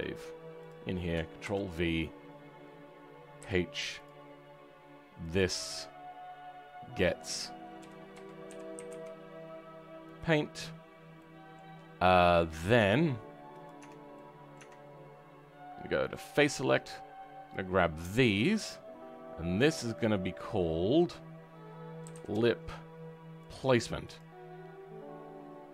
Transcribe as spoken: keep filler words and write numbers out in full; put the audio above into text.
in here. Control V, H. This gets paint. Uh, then we go to face select. I'm gonna grab these, and this is gonna be called lip placement.